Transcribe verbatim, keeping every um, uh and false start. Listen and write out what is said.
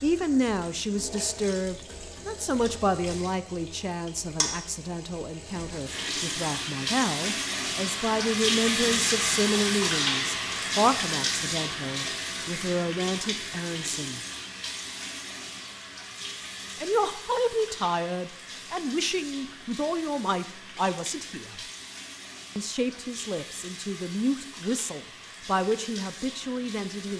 Even now she was disturbed, not so much by the unlikely chance of an accidental encounter with Ralph Marvell, as by the remembrance of similar meetings, far from accidental, with the romantic Aronson. "And you're horribly tired, and wishing with all your might I wasn't here." He shaped his lips into the mute whistle by which he habitually vented his